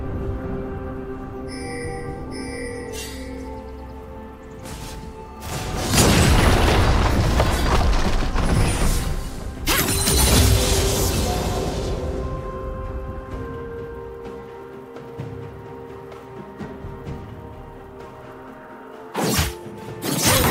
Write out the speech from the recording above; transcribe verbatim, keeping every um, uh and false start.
(no speech)